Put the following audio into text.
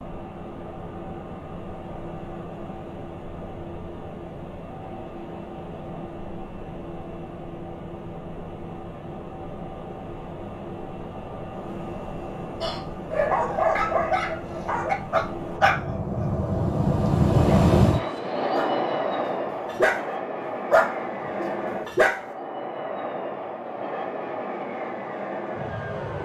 (no speech)